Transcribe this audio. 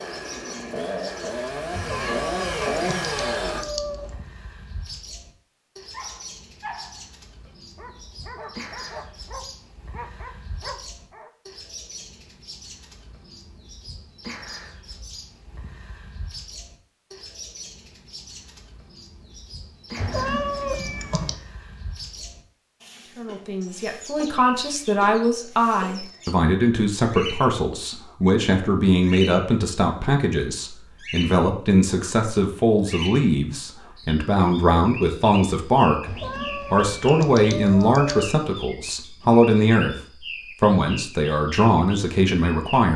Things, yet fully conscious that I was I. Divided into separate parcels, which, after being made up into stout packages, enveloped in successive folds of leaves, and bound round with thongs of bark, are stored away in large receptacles, hollowed in the earth, from whence they are drawn as occasion may require.